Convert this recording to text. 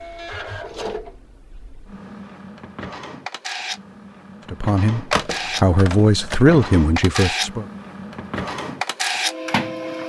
Upon him, how her voice thrilled him when she first spoke.